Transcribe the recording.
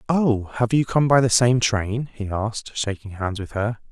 "Oh, have you come by the same train?" he asked, shaking hands with her.